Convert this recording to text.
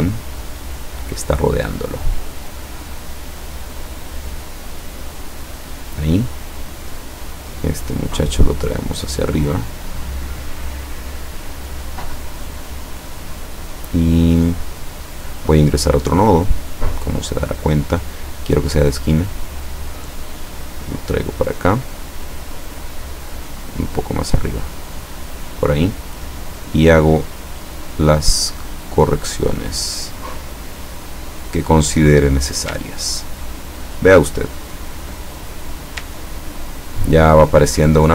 que está rodeándolo. Ahí. Este muchacho lo traemos hacia arriba. Y voy a ingresar a otro nodo. Como se dará cuenta, quiero que sea de esquina. Lo traigo para acá, un poco más arriba, por ahí, y hago las correcciones que considere necesarias. Vea usted, ya va apareciendo una